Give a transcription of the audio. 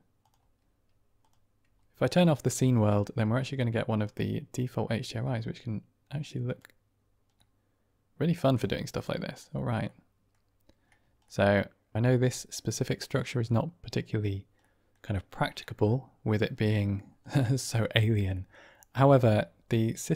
If I turn off the scene world, then we're actually going to get one of the default HDRIs, which can actually look really fun for doing stuff like this. All right. So I know this specific structure is not particularly kind of practicable with it being so alien. However, the system